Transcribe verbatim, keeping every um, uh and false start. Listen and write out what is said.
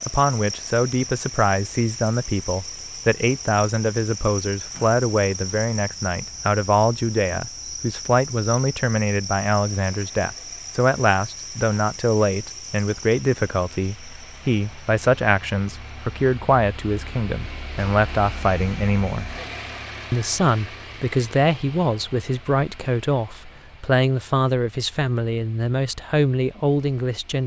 Upon which so deep a surprise seized on the people, that eight thousand of his opposers fled away the very next night out of all Judea, whose flight was only terminated by Alexander's death. So at last, though not till late, and with great difficulty, he, by such actions, procured quiet to his kingdom, and left off fighting any more. The son, because there he was with his bright coat off, playing the father of his family in their most homely old English gentleman